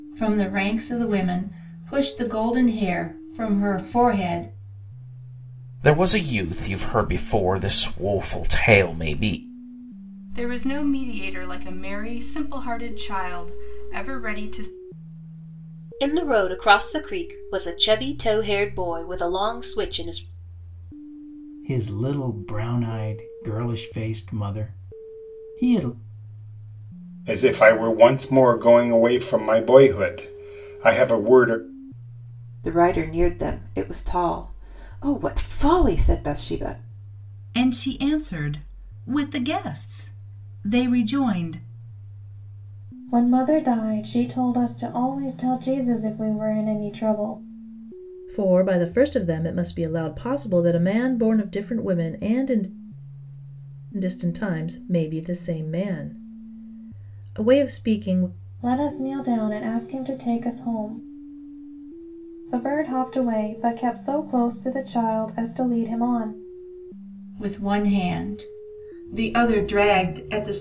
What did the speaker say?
from the ranks of the women pushed the golden hair from her forehead. There was a youth, you've heard before this woeful tale, maybe. There was no mediator like a merry, simple-hearted child, ever ready to... In the road across the creek was a chubby, tow-haired boy with a long switch in his little brown-eyed, girlish-faced mother. He had... As if I were once more going away from my boyhood. I have a word... The rider neared them. It was tall. "Oh, what folly," said Bathsheba. And she answered, "With the guests." They rejoined, "When Mother died, she told us to always tell Jesus if we were in any trouble. For by the first of them it must be allowed possible that a man born of different women and in distant times may be the same man." A way of speaking, "Let us kneel down and ask him to take us home." The bird hopped away, but kept so close to the child as to lead him on. With one hand, the other dragged at the